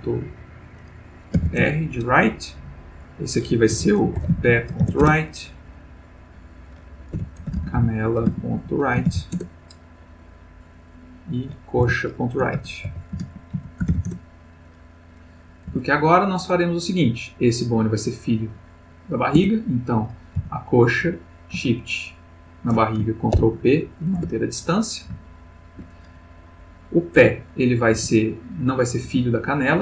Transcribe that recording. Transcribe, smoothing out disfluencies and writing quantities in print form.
R de write. Esse aqui vai ser o pé.write. Camela.write. E coxa.write. Porque agora nós faremos o seguinte. Esse bone vai ser filho da barriga. Então, a coxa, shift na barriga, Ctrl P, e manter a distância. O pé, ele não vai ser filho da canela,